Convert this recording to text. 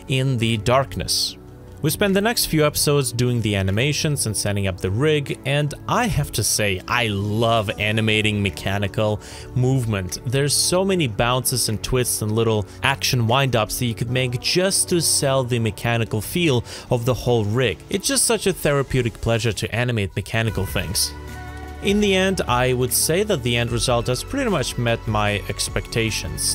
in the darkness. We spend the next few episodes doing the animations and setting up the rig, and I have to say, I love animating mechanical movement. There's so many bounces and twists and little action wind-ups that you could make just to sell the mechanical feel of the whole rig. It's just such a therapeutic pleasure to animate mechanical things. In the end, I would say that the end result has pretty much met my expectations.